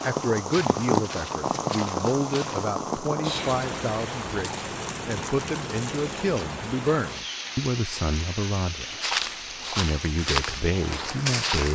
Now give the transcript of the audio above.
After a good deal of effort, we molded about 25,000 bricks and put them into a kiln to be burned. You are the son of a Raja. Whenever you go to bathe, do not bathe